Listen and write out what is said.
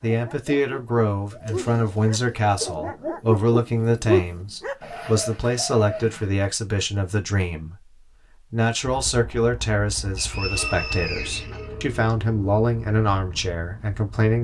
The amphitheater grove in front of Windsor Castle, overlooking the Thames, was the place selected for the exhibition of the dream. Natural circular terraces for the spectators. She found him lolling in an armchair and complaining